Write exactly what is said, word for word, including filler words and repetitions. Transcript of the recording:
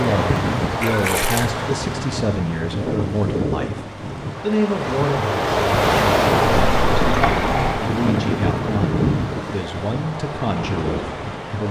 Will passed the sixty-seven years of her mortal life. The name of Lord Luigi Galvani is one to conjure with.